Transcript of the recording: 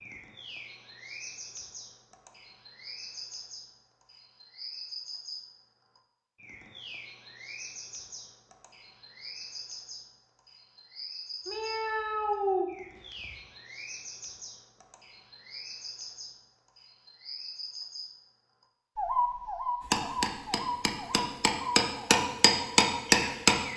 (no speech)